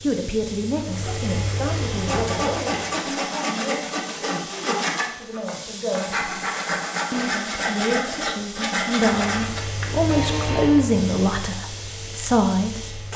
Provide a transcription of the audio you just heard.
You would appear to be making something of a start with your brother George. To the north of Goa. Years are shooting and dying, almost closing the latter. Side